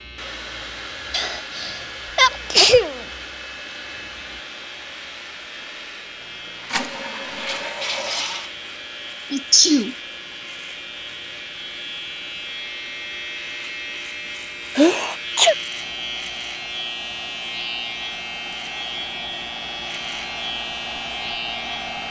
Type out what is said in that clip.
Achoo.